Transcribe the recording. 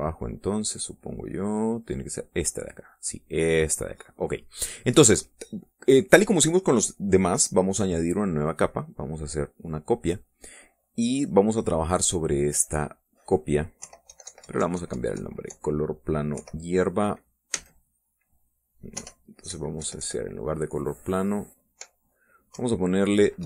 Abajo entonces, supongo yo, tiene que ser esta de acá. Sí, esta de acá. Ok. Entonces, tal y como hicimos con los demás, vamos a añadir una nueva capa. Vamos a hacer una copia. Y vamos a trabajar sobre esta copia. Pero le vamos a cambiar el nombre. Color plano hierba. Entonces vamos a hacer, en lugar de color plano, vamos a ponerle